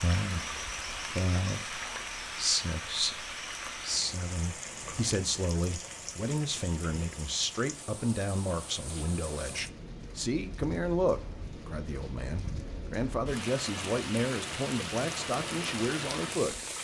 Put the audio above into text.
5, 6, 7, he said slowly, wetting his finger and making straight up and down marks on the window ledge. "See, come here and look," cried the old man. "Grandfather Jesse's white mare is pulling the black stocking she wears on her foot.